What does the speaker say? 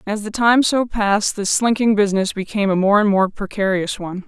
As the time so passed, the slinking business became a more and more precarious one.